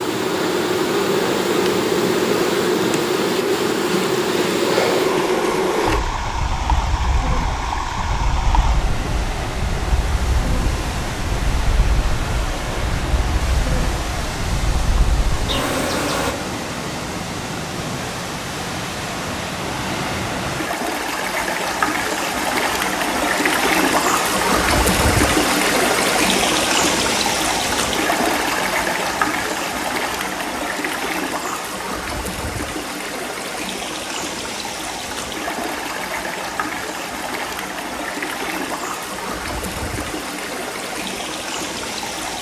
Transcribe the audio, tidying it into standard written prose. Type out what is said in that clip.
(no speech)